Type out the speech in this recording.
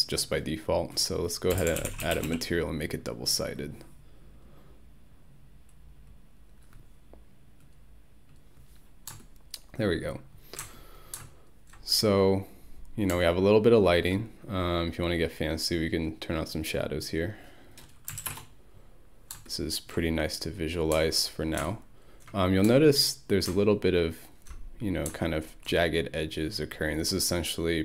just by default. So let's go ahead and add a material and make it double-sided. There we go. So, you know, we have a little bit of lighting. If you want to get fancy, we can turn on some shadows here. This is pretty nice to visualize for now. You'll notice there's a little bit of, you know, kind of jagged edges occurring. This is essentially